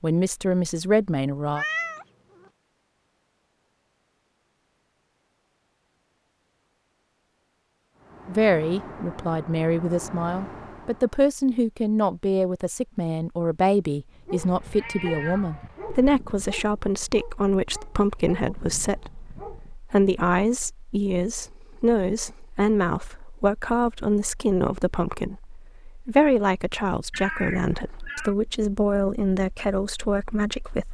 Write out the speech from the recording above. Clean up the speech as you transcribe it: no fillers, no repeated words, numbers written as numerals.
When Mr. and Mrs. Redmayne arrived, "Very," replied Mary with a smile, "but the person who cannot bear with a sick man or a baby is not fit to be a woman." The neck was a sharpened stick on which the pumpkin head was set, and the eyes, ears, nose, and mouth were carved on the skin of the pumpkin, very like a child's jack-o'-lantern. The witches boil in their kettles to work magic with.